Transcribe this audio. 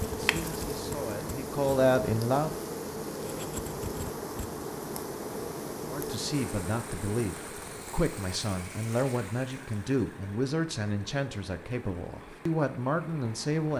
As soon as he saw it, he called out in love. Hard to see, but not to believe. Quick, my son, and learn what magic can do, and wizards and enchanters are capable of. See what Martin and Sable